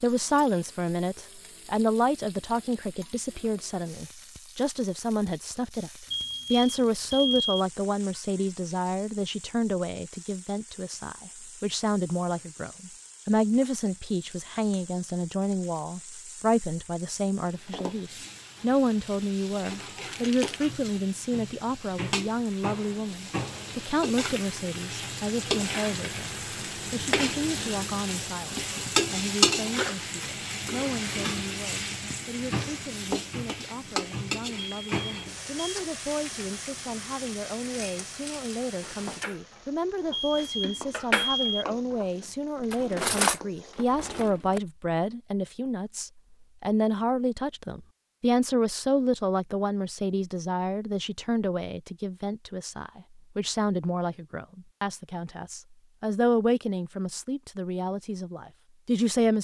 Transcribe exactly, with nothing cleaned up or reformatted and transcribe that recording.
There was silence for a minute, and the light of the talking cricket disappeared suddenly, just as if someone had snuffed it out. The answer was so little like the one Mercedes desired that she turned away to give vent to a sigh, which sounded more like a groan. A magnificent peach was hanging against an adjoining wall, ripened by the same artificial heat. No one told me you were, but you had frequently been seen at the opera with a young and lovely woman. The Count looked at Mercedes, as if to interrogate her, but she continued to walk on in silence, and he refrained from speaking. No one told me you were, but you had frequently been seen at the opera with a young and lovely woman. Remember that boys who insist on having their own way sooner or later come to grief. Remember that boys who insist on having their own way sooner or later come to grief. He asked for a bite of bread and a few nuts, and then hardly touched them. The answer was so little like the one Mercedes desired that she turned away to give vent to a sigh, which sounded more like a groan. Asked the Countess, as though awakening from a sleep to the realities of life. Did you say a